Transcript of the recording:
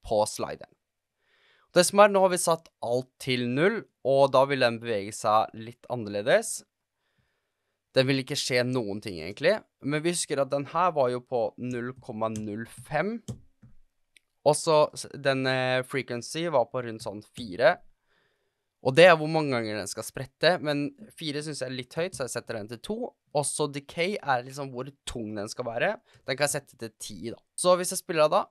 på slideren. Det som nå har vi satt alt til 0, og da vil den bevege seg litt annerledes. Den vil ikke skje noen ting egentlig, men vi husker at den her var jo på 0,05, og så den frequency var på rundt sånn 4, og det hvor mange ganger den skal sprette, men 4 synes jeg litt høyt, så jeg setter den til 2, og så decay liksom hvor tung den skal være. Den kan jeg sette til 10 da. Så hvis jeg spiller da,